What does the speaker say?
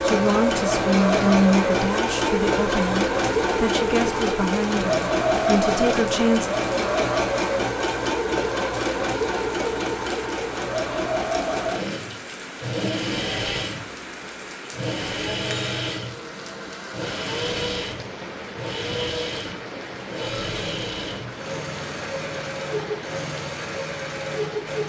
She longed to spring out running with a dash through the opening that she guessed was behind her, and to take her chances.